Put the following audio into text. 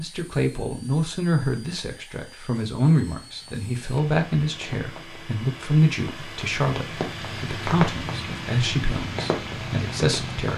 Mr. Claypole no sooner heard this extract from his own remarks than he fell back in his chair and looked from the Jew to Charlotte with a countenance of as she groans and excessive terror.